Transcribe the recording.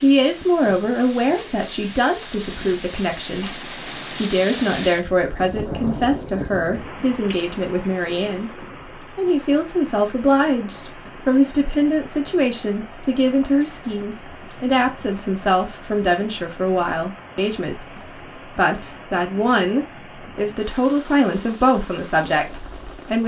He is, moreover, aware that she does disapprove the connection. He dares not, therefore, at present, confess to her his engagement with Marianne, and he feels himself obliged, from his dependent situation, to give into her schemes, and absent himself from Devonshire for a while. Engagement. But that one is the total silence of both on the subject, and